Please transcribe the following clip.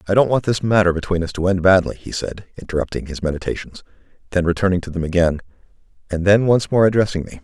"I don't want this matter between us to end badly," he said, interrupting his meditations, then returning to them again, and then once more addressing me.